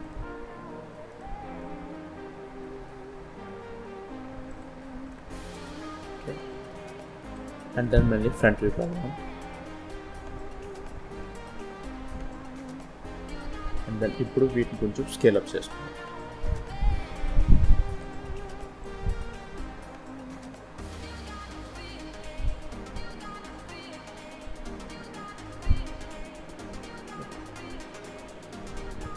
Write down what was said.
Okay. And then many front view பார்க்கலாம். And then ఇప్పుడు వీటిని కొంచెం స్కేల్ అప్ చేసుకుందాం.